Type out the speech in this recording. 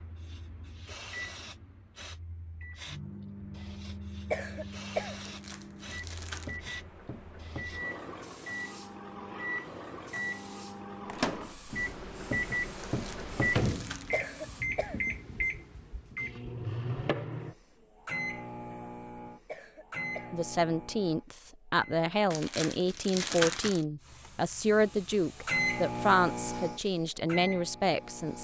The 17th, at the helm in 1814, assured the Duke that France had changed in many respects since